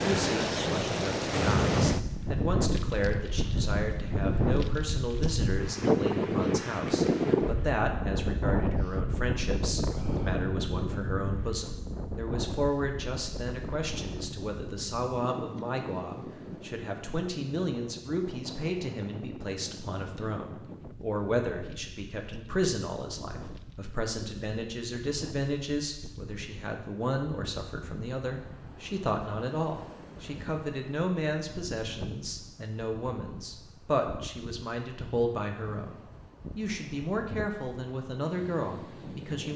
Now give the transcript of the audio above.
Lucy, flushing up to the eyes, had once declared that she desired to have no personal visitors in Lady Maud's house, but that, as regarded her own friendships, the matter was one for her own bosom. There was forward just then a question as to whether the Sawab of Maigua should have 20 millions of rupees paid to him and be placed upon a throne, or whether he should be kept in prison all his life. Of present advantages or disadvantages, whether she had the one or suffered from the other, she thought not at all. She coveted no man's possessions and no woman's, but she was minded to hold by her own. You should be more careful than with another girl, because you